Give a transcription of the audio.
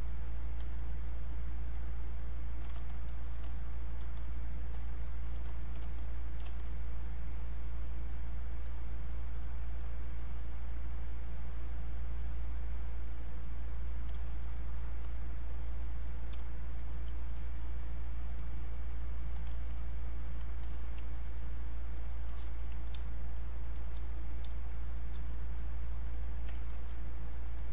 (no speech)